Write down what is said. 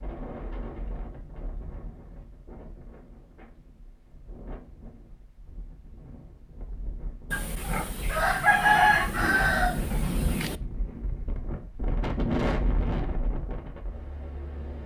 (no speech)